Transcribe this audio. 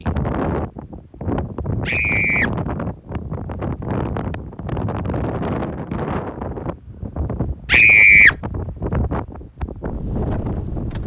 (no speech)